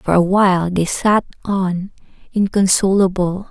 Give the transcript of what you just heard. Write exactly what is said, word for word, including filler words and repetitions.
For a while they sat on, inconsolable,